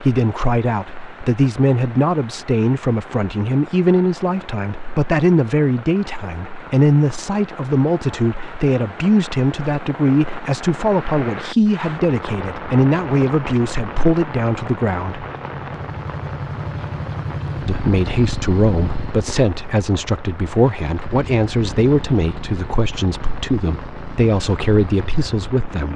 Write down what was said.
He then cried out that these men had not abstained from affronting him even in his lifetime, but that in the very daytime, and in the sight of the multitude, they had abused him to that degree as to fall upon what he had dedicated, and in that way of abuse had pulled it down to the ground. Made haste to Rome, but sent, as instructed beforehand, what answers they were to make to the questions put to them. They also carried the epistles with them,